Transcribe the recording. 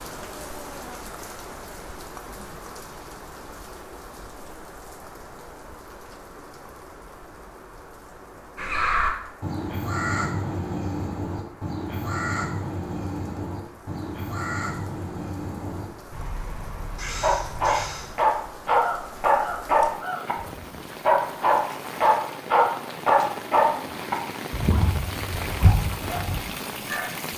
(no speech)